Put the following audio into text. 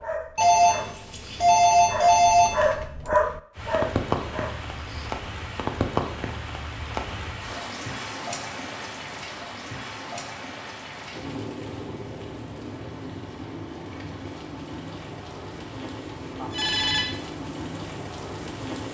(no speech)